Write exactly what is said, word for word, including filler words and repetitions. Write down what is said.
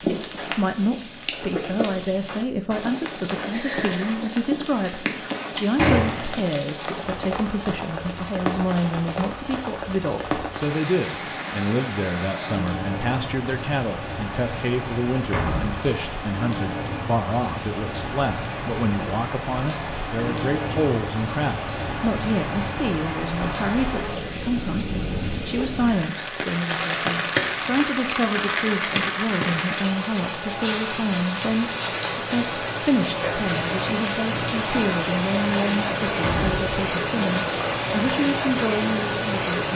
Might not be so, I dare say, if I understood the kind of feeling that you describe. The idea of hares had taken possession of Mister Hale's mind and was not to be got rid of. So they did, and lived there that summer, and pastured their cattle, and cut hay for the winter, and fished and hunted. Far off it looks flat, but when you walk upon it, there are great holes and cracks. Not yet. I see there is no hurry, but sometime. She was silent for a minute or two, trying to discover the truth as it was in her own heart before replying. Then she said, finished the tale which she had both detailed in one long stretches, so that they could finish, and which she was enjoying a little